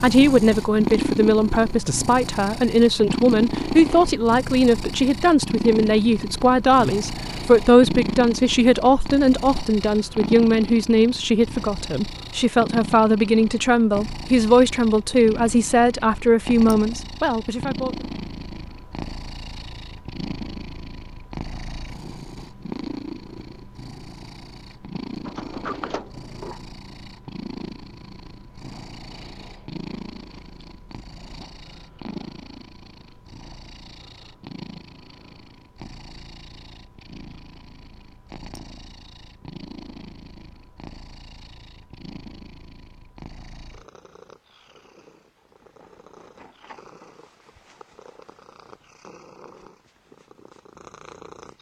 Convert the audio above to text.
and he would never go and bid for the mill on purpose to spite her, an innocent woman, who thought it likely enough that she had danced with him in their youth at Squire Darley's, for at those big dances she had often and often danced with young men whose names she had forgotten. She felt her father beginning to tremble. His voice trembled too, as he said, after a few moments, "Well, but if I bought..."